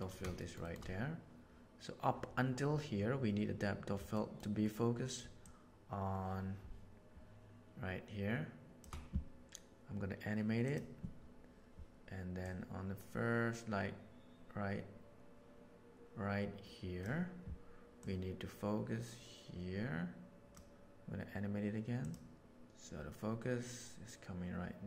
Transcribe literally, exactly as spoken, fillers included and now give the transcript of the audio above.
of field is right there. So up until here we need a depth of field to be focused on right here. I'm gonna animate it, and then on the first, like right right here, we need to focus here. I'm gonna animate it again, so the focus is coming right